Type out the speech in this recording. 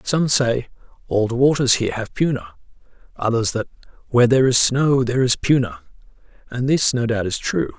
Some say, all the waters here have puna. Others that, where there is snow, there is puna. And this no doubt is true.